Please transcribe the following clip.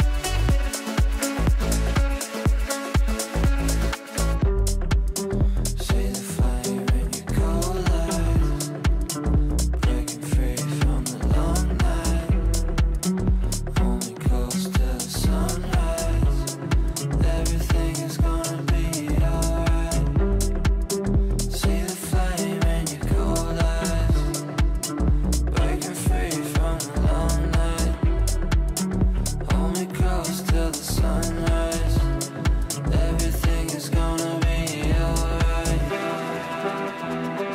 (no speech)